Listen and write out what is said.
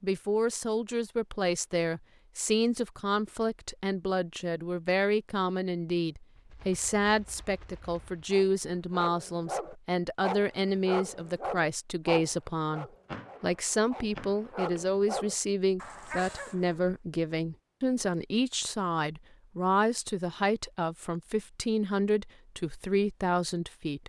Before soldiers were placed there, scenes of conflict and bloodshed were very common indeed, a sad spectacle for Jews and Muslims and other enemies of the Christ to gaze upon. Like some people, it is always receiving but never giving. On each side rise to the height of from 1,500 to 3,000 feet.